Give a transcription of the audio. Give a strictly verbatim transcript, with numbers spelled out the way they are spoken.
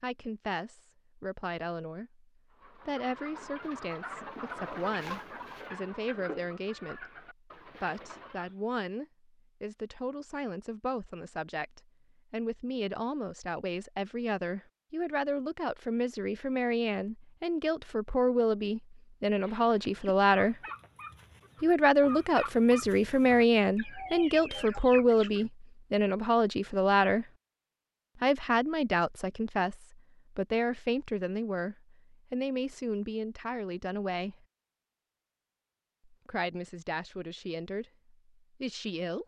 "I confess," replied Eleanor, "that every circumstance, except one, is in favor of their engagement, but that one is the total silence of both on the subject, and with me it almost outweighs every other." "You had rather look out for misery for Marianne, and guilt for poor Willoughby, than an apology for the latter." "You had rather look out for misery for Marianne, and guilt for poor Willoughby, than an apology for the latter." "I have had my doubts, I confess, but they are fainter than they were, and they may soon be entirely done away," cried Missus Dashwood as she entered. "Is she ill?"